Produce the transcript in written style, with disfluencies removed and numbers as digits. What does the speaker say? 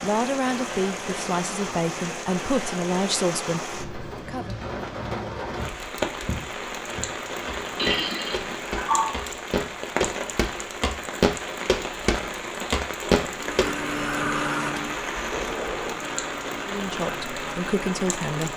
Lard around a feed with slices of bacon and put in a large saucepan. Cover. Chopped and cook until tender.